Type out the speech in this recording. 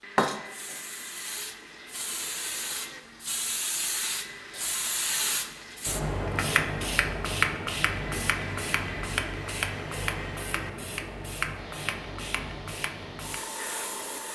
(no speech)